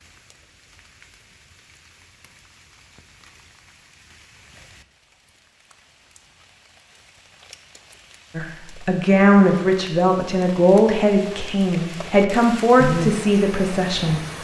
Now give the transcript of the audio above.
A gown of rich velvet and a gold-headed cane had come forth to see the procession.